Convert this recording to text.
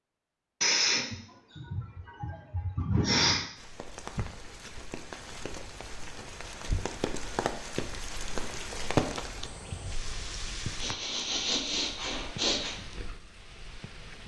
(no speech)